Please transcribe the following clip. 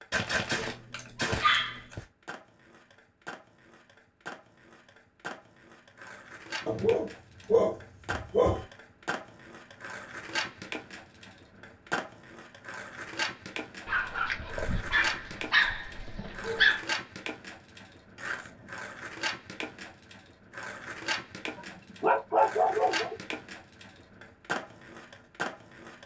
(no speech)